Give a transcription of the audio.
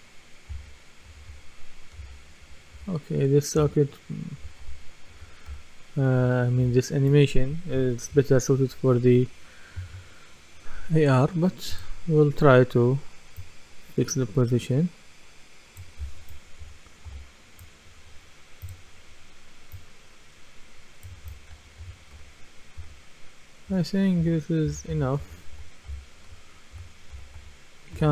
Okay, this circuit, this animation is better suited for the AR, but we'll try to fix the position. I think this is enough.